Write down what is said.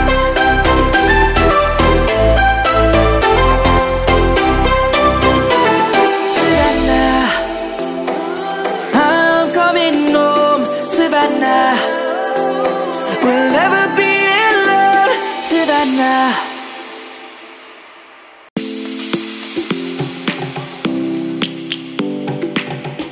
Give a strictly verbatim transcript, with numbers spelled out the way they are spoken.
Savannah, we'll never be alone, Savannah.